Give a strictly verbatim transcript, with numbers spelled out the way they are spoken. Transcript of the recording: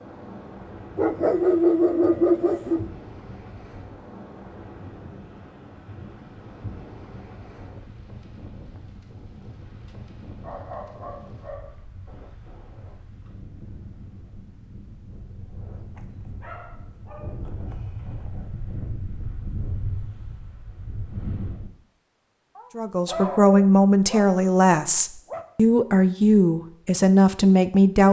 Struggles were growing momentarily less. You are you is enough to make me doubt